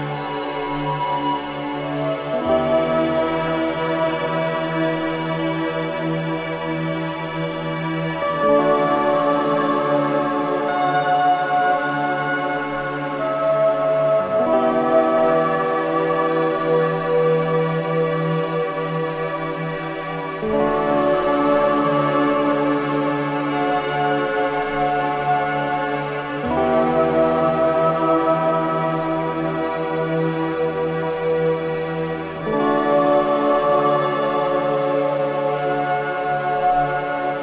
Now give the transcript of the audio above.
(no speech)